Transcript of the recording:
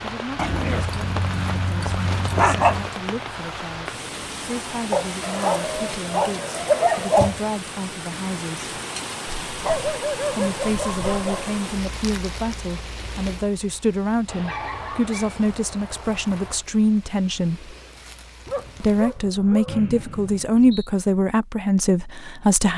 But it not always just had to look for the child. So far they would ignore the people and goods that had been dragged out of the houses. On the faces of all who came from the field of battle, and of those who stood around him, Kutuzov noticed an expression of extreme tension. Directors were making difficulties only because they were apprehensive as to